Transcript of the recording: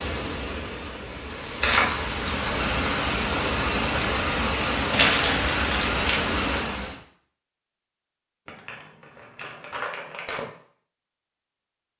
(no speech)